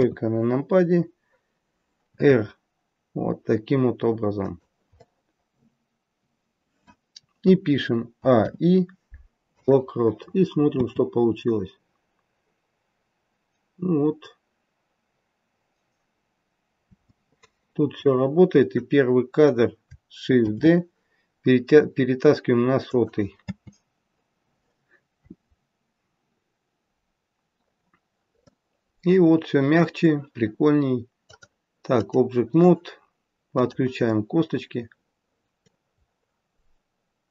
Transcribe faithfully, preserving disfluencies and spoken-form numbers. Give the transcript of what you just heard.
Настройка на нампаде R. Вот таким вот образом. И пишем А И Локрот. И смотрим, что получилось. Ну вот. Тут все работает. И первый кадр Shift D перетаскиваем на сотый. И вот все мягче, прикольней. Так, Object Mode. Подключаем косточки.